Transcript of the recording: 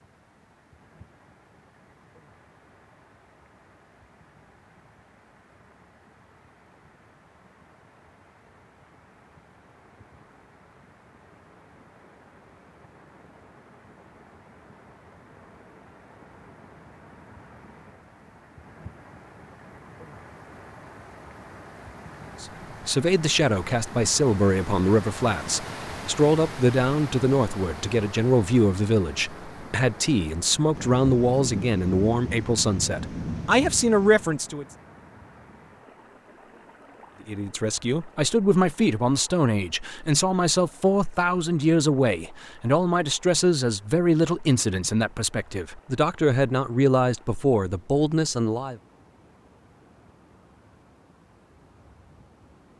Surveyed the shadow cast by Silbury upon the river flats, strolled up the down to the northward to get a general view of the village, had tea and smoked round the walls again in the warm April sunset. I have seen a reference to its rescue. I stood with my feet upon the Stone Age, and saw myself 4,000 years away, and all my distresses as very little incidents in that perspective. The doctor had not realized before the boldness and live